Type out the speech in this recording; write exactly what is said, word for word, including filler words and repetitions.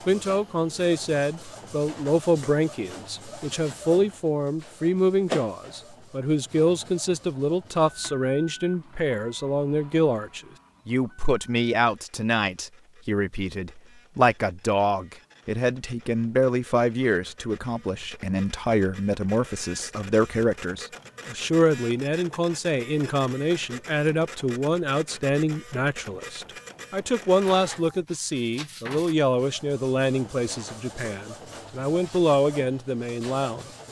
Quinto Conseil said the lophobranchians, which have fully formed, free-moving jaws, but whose gills consist of little tufts arranged in pairs along their gill arches. "You put me out tonight," he repeated, "like a dog." It had taken barely five years to accomplish an entire metamorphosis of their characters. Assuredly, Ned and Conseil in combination added up to one outstanding naturalist. I took one last look at the sea, a little yellowish near the landing places of Japan, and I went below again to the main lounge.